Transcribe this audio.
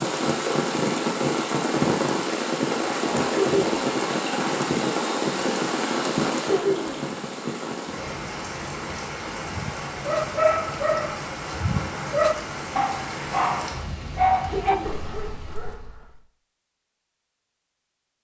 (no speech)